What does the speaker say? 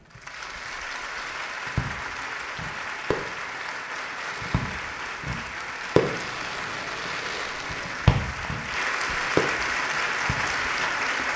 (no speech)